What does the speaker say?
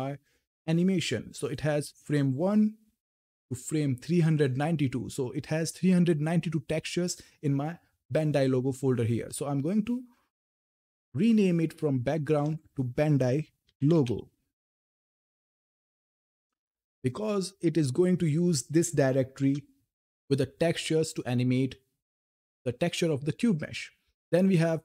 animation. So it has frame 1 to frame 392. So it has 392 textures in my Bandai logo folder here. So I'm going to rename it from background to Bandai logo, because it is going to use this directory with the textures to animate the texture of the cube mesh. Then we have